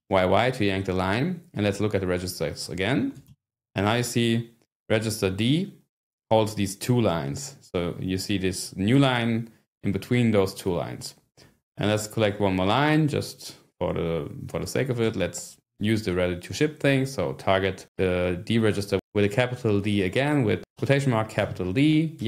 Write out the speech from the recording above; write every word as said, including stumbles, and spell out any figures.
Y Y to yank the line. And let's look at the registers again. And I see register D holds these two lines. So you see this new line in between those two lines. And let's collect one more line just for the, for the sake of it. Let's use the ready to ship thing. So target the D register with a capital D again with quotation mark capital D,